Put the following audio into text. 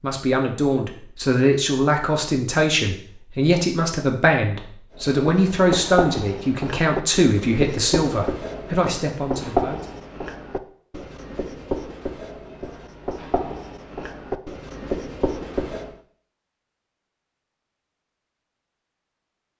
must be unadorned, so that it shall lack ostentation, and yet it must have a band, so that when you throw stones at it you can count 2 if you hit the silver. Could I step onto the boat?